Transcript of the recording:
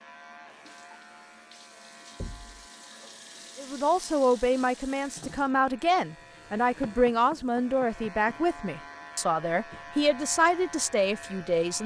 It would also obey my commands to come out again, and I could bring Ozma and Dorothy back with me. Saw there, he had decided to stay a few days